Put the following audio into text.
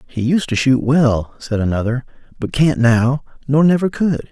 "He used to shoot well," said another, "but can't now, nor never could."